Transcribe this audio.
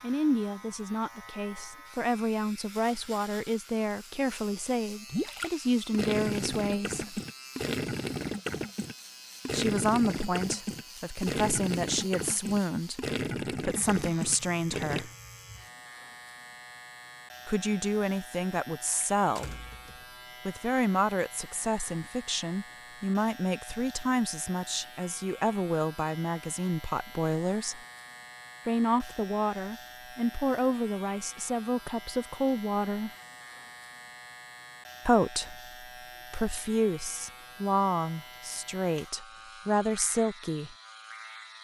In India, this is not the case, for every ounce of rice water is there, carefully saved. It is used in various ways. She was on the point of confessing that she had swooned, but something restrained her. Could you do anything that would sell? With very moderate success in fiction, you might make 3 times as much as you ever will by magazine pot boilers. Drain off the water and pour over the rice several cups of cold water. Coat. Profuse, long, straight, rather silky.